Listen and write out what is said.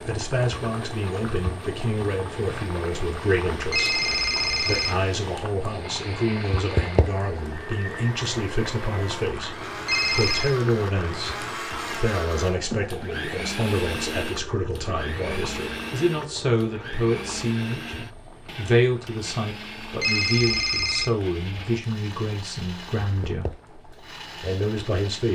At his fast rocks being opened, the king read for a few moments with great interest. The eyes of the whole house, including those of Anne Garland, being anxiously fixed upon his face, for terrible events fell as unexpectedly as thunderbolts at this critical time of our history. Is it not so that poets see nature, veiled to the sight, but revealed to the soul in visionary grace and grandeur? And noticed by his face